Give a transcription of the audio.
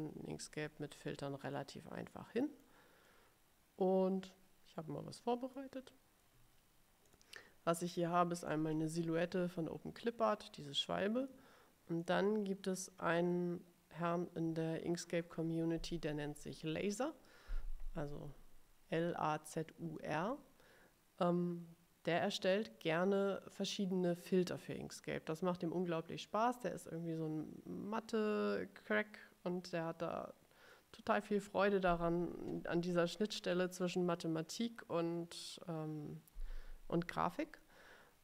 Inkscape mit Filtern relativ einfach hin. Und ich habe mal was vorbereitet. Was ich hier habe, ist einmal eine Silhouette von OpenClipArt, diese Schwalbe. Und dann gibt es einen Herrn in der Inkscape-Community, der nennt sich Lazur, also L-A-Z-U-R. Der erstellt gerne verschiedene Filter für Inkscape. Das macht ihm unglaublich Spaß. Der ist irgendwie so ein Mathe-Crack und der hat da total viel Freude daran, an dieser Schnittstelle zwischen Mathematik und Grafik.